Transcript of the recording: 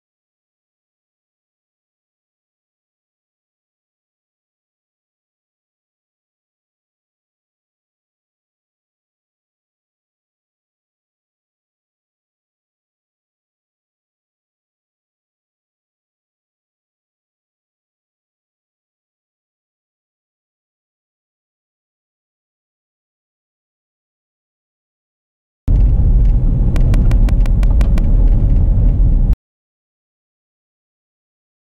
(no speech)